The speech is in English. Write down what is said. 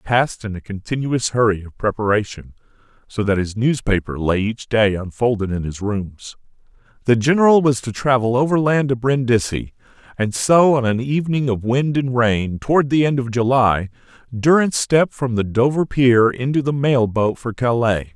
passed in a continuous hurry of preparation, so that his newspaper lay each day unfolded in his rooms. The general was to travel overland to Brindisi, and so on an evening of wind and rain toward the end of July, Durrance stepped from the Dover pier into the mail boat for Calais.